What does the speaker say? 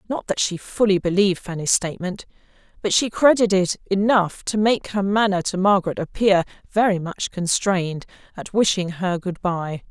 Not that she fully believed Fanny's statement, but she credited enough to make her manner to Margaret appear very much constrained at wishing her goodbye.